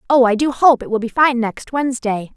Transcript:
Oh, I do hope it will be fine next Wednesday.